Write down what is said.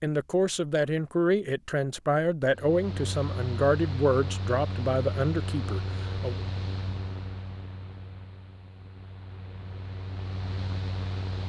In the course of that inquiry, it transpired that owing to some unguarded words dropped by the underkeeper,